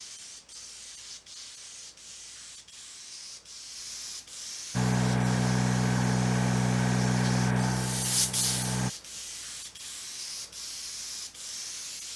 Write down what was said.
(no speech)